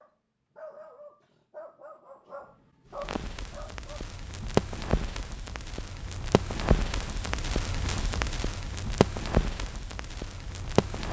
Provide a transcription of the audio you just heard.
(no speech)